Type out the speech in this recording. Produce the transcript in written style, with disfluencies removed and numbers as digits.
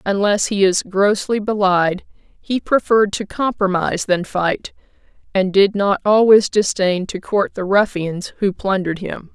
Unless he is grossly belied, he preferred to compromise than fight, and did not always disdain to court the ruffians who plundered him.